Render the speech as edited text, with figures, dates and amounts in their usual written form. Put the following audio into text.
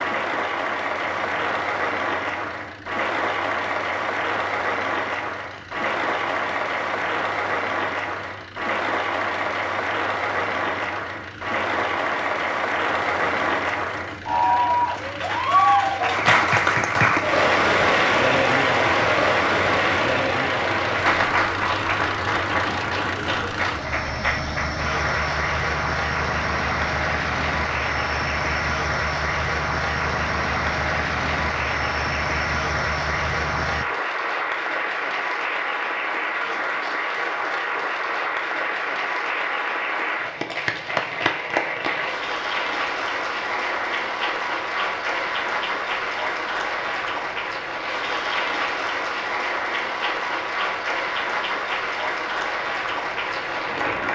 (no speech)